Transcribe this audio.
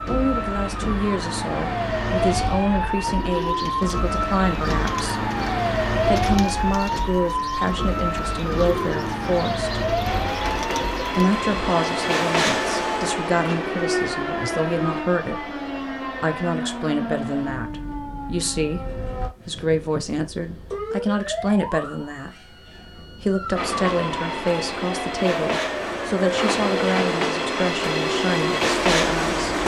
Over the last 2 years or so, with his own increasing age and physical decline perhaps, had come this marked growth of passionate interest in the welfare of the forest. And after a pause of several minutes, disregarding the criticism as though he had not heard it, "I cannot explain it better than that. You see," his grave voice answered, "I cannot explain it better than that." He looked up steadily into her face across the table, so that she saw the gravity of his expression and the shining of his steady eyes.